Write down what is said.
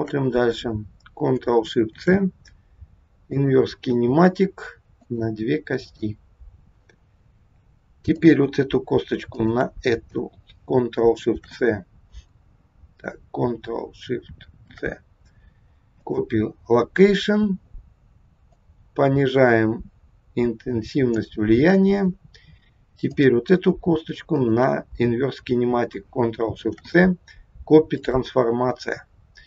Смотрим дальше. Ctrl-Shift-C. Inverse Kinematic на 2 кости. Теперь вот эту косточку на эту Ctrl-Shift-C. Так, Ctrl-Shift-C. Copy Location. Понижаем интенсивность влияния. Теперь вот эту косточку на Inverse Kinematic. Ctrl-Shift-C. Copy Трансформация.